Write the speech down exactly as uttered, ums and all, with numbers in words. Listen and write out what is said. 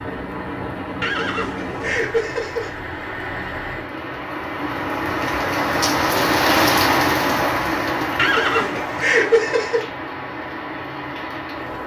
(no speech)